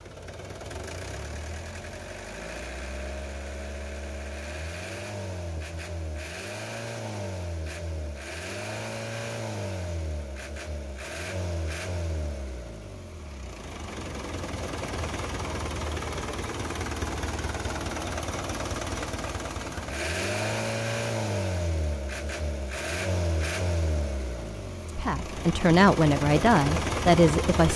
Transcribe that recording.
And turn out whenever I die. That is, if I